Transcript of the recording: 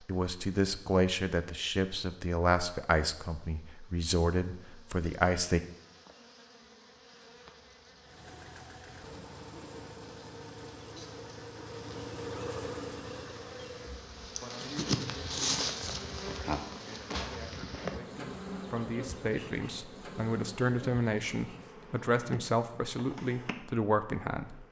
It was to this glacier that the ships of the Alaska Ice Company resorted for the ice they from these statelings, and with a stern determination, addressed himself resolutely to the work in hand.